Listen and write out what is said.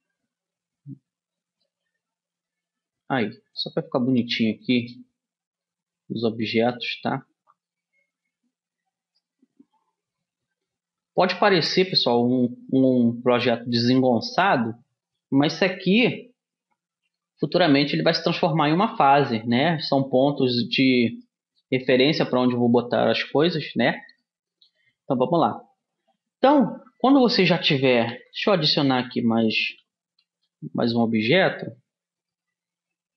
Aí, só para ficar bonitinho aqui, os objetos, tá? Pode parecer, pessoal, um projeto desengonçado, mas isso aqui, futuramente, ele vai se transformar em uma fase, né? São pontos de referência para onde eu vou botar as coisas, né? Então, vamos lá. Então, quando você já tiver... Deixa eu adicionar aqui mais um objeto.